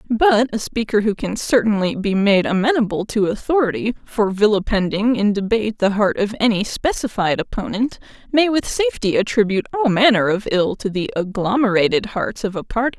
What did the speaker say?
But a speaker who can certainly be made amenable to authority for vilipending in debate the heart of any specified opponent may with safety attribute all manner of ill to the agglomerated hearts of a party.